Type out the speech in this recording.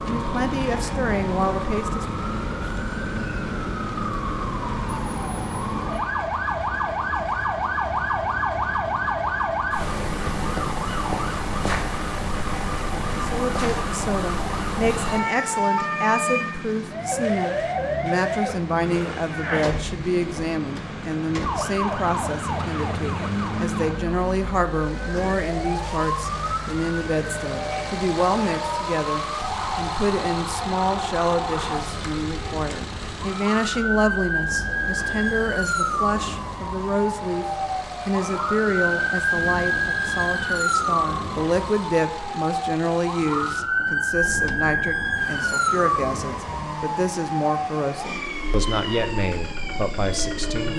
Plenty of stirring while the paste is... Silicate soda makes an excellent acid-proof cement. Mattress and binding of the bed should be examined and the same process attended to, as they generally harbor more in these parts than in the bedstead. To be well mixed together and put in small, shallow dishes when required. A vanishing loveliness, as tender as the flush of the rose leaf and as ethereal as the light of a solitary star. The liquid dip most generally used consists of nitric and sulfuric acids, but this is more corrosive. It was not yet made, but by 16